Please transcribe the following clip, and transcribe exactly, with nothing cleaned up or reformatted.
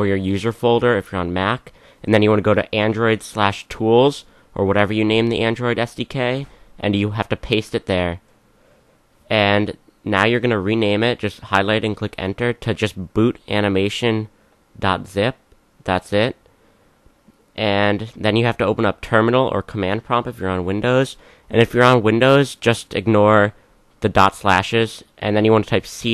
or your user folder if you're on Mac, and then you want to go to Android slash tools, or whatever you name the Android S D K, and you have to paste it there. And now you're going to rename it, just highlight and click enter, to just boot animation dot zip. That's it. And then you have to open up terminal or command prompt if you're on Windows. And if you're on Windows, just ignore the dot slashes, and then you want to type C